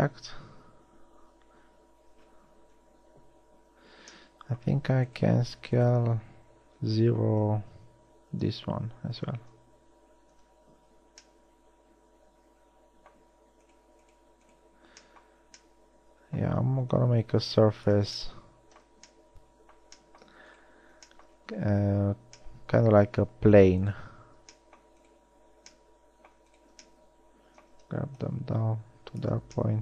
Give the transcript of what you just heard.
I think I can scale 0 this one as well. Yeah, I'm gonna make a surface kind of like a plane. Grab them down to that point.